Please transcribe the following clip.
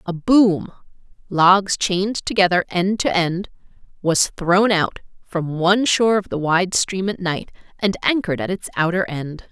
A boom, logs chained together end to end, was thrown out from one shore of the wide stream at night and anchored at its outer end.